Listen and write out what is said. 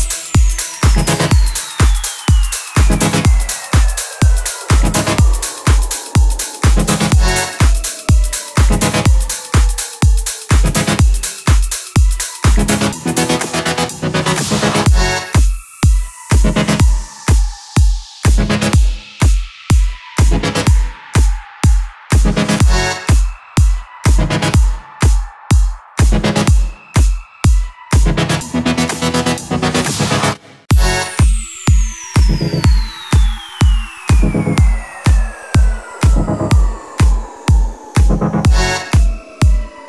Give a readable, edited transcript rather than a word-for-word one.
(no speech)